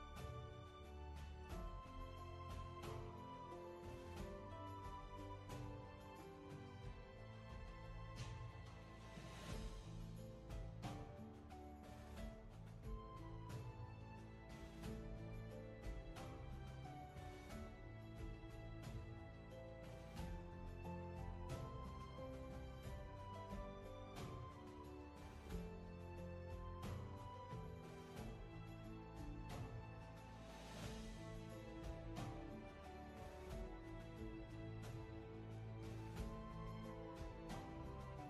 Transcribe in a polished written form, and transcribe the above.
(no speech)